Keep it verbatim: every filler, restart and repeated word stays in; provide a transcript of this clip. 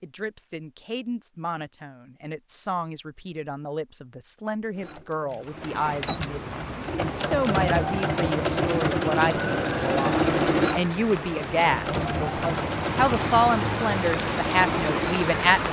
It drips in cadenced monotone, and its song is repeated on the lips of the slender-hipped girl with the eyes of midnight. And so might I weave for you a story of what I see in the law, and you would be aghast or puzzled. How the solemn splendors of the half-note weave an atmosphere